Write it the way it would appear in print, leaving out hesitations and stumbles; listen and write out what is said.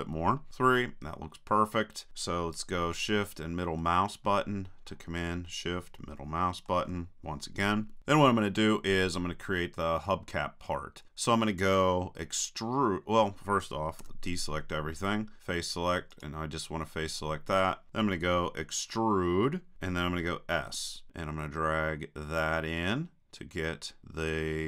more. 3, that looks perfect. So let's go Shift and middle mouse button to Command Shift middle mouse button once again. Then what I'm going to do is I'm going to create the hubcap part. So I'm going to go extrude. Well, first off, deselect everything, face select, and I just want to face select that. Then I'm going to go extrude, and then I'm going to go S, and I'm going to drag that in to get the